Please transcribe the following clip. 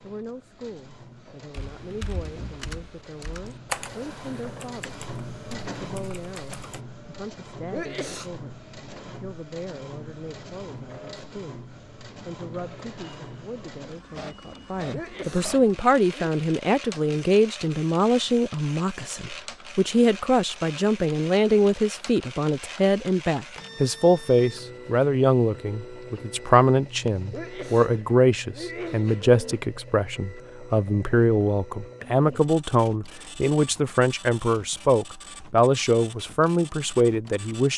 There were no schools, so there were not many boys, and those that there were went from their fathers, each with a bow and arrow, a bunch of daggers and silver, to kill the bear in order to make clothes out of its skin, and to rub 2 pieces of wood together till they caught fire. The pursuing party found him actively engaged in demolishing a moccasin, which he had crushed by jumping and landing with his feet upon its head and back. His full face, rather young-looking, with its prominent chin, wore a gracious and majestic expression of imperial welcome. The amicable tone in which the French emperor spoke, Balashëv was firmly persuaded that he wished